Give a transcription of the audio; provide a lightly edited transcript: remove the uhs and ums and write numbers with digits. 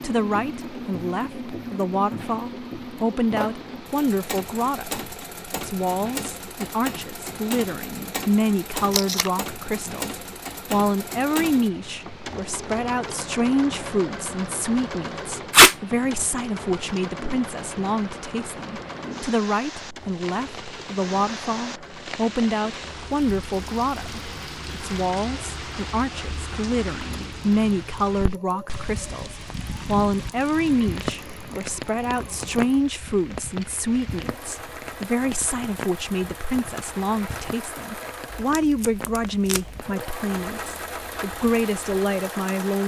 To the right and left of the waterfall opened out wonderful grotto, its walls and arches glittering with many-colored rock crystals, while in every niche were spread out strange fruits and sweetmeats, the very sight of which made the princess long to taste them. To the right and left of the waterfall opened out wonderful grotto, its walls and arches glittering with many-colored rock crystals, while in every niche were spread out strange fruits and sweetmeats, the very sight of which made the princess long to taste them. Why do you begrudge me my playmates, the greatest delight of my lonely